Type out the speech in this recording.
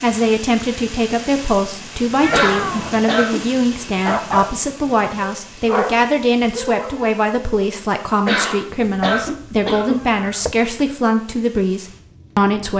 as they attempted to take up their posts 2 by 2 in front of the reviewing stand opposite the White House. They were gathered in and swept away by the police like common street criminals, their golden banners scarcely flung to the breeze, on its way.